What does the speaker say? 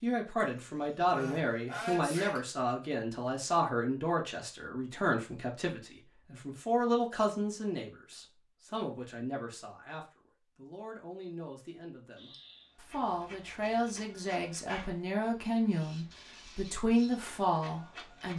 Here I parted from my daughter Mary, whom I never saw again till I saw her in Dorchester, returned from captivity, and from 4 little cousins and neighbors, some of which I never saw afterward. The Lord only knows the end of them. Fall, the trail zigzags up a narrow cañon between the fall and